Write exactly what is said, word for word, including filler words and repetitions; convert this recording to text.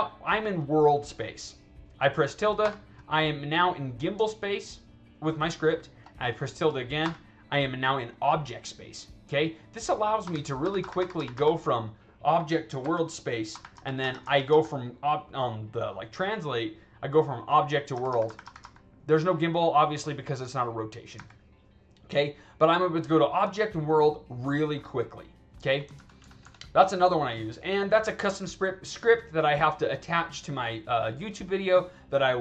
I'm in world space. I press tilde. I am now in gimbal space with my script. I press tilde again. I am now in object space. Okay, this allows me to really quickly go from object to world space, and then I go from um, the like translate. I go from object to world. There's no gimbal, obviously, because it's not a rotation. Okay, but I'm able to go to object and world really quickly. Okay, that's another one I use, and that's a custom script script that I have to attach to my uh, YouTube video that I